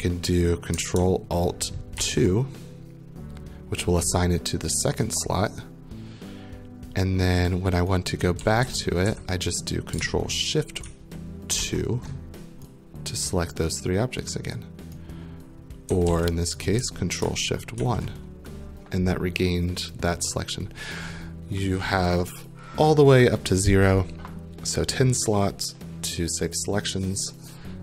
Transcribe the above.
can do Control-Alt-2, which will assign it to the second slot. And then when I want to go back to it, I just do Control-Shift-2 to select those 3 objects again. Or in this case, Control-Shift-1. And that regained that selection. You have all the way up to 0, so 10 slots to save selections.